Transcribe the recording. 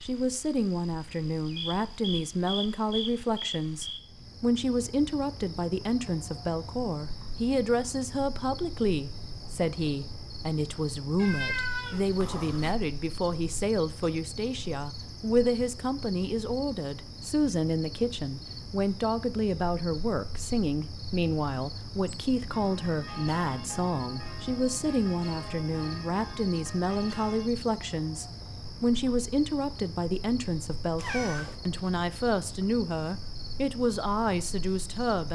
She was sitting one afternoon, wrapped in these melancholy reflections, when she was interrupted by the entrance of Belcour. "He addresses her publicly," said he, "and it was rumored they were to be married before he sailed for Eustatia, whither his company is ordered." Susan, in the kitchen, went doggedly about her work, singing, meanwhile, what Keith called her mad song. She was sitting one afternoon, wrapped in these melancholy reflections, when she was interrupted by the entrance of Belcour. "And when I first knew her, it was I seduced her,